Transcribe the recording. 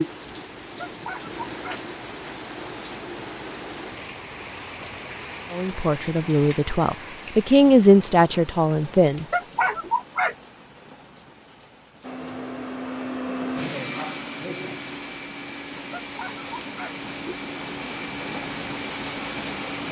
Portrait of Louis XII. The king is in stature tall and thin.